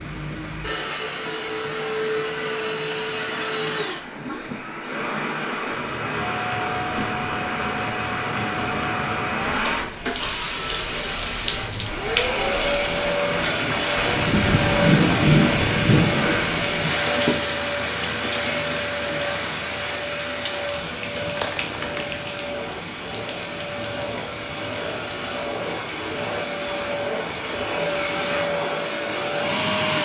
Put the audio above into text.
(no speech)